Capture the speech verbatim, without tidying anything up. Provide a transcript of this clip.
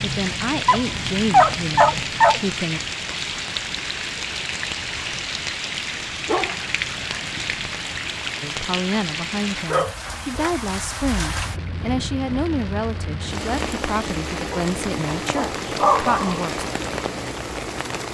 But then I ate game, you know, he thinks. Pollyanna behind him. He died last spring, and as she had no near relatives, she left the property to the Glen Saint Mary Church, Cotton Woods.